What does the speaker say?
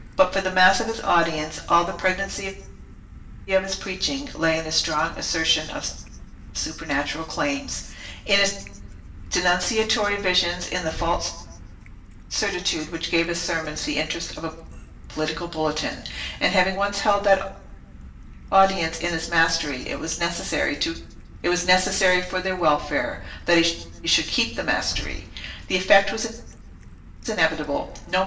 But for the mass of his audience all the pregnancy of his preaching lay in his strong assertion of supernatural claims, in his denunciatory visions, in the false certitude which gave his sermons the interest of a political bulletin. And having once held that audience in his mastery, it was necessary for their welfare that he should keep the mastery. The effect was inevitable. No